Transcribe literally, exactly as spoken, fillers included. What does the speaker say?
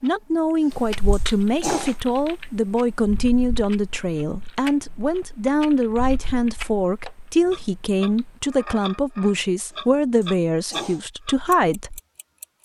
Not knowing quite what to make of it all, the boy continued on the trail and went down the right-hand fork till he came to the clump of bushes where the bears used to hide.